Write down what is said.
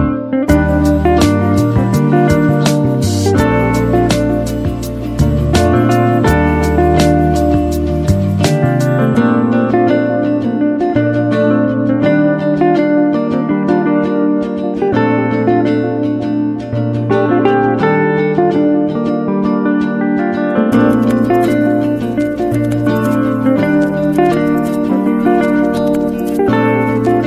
(no speech)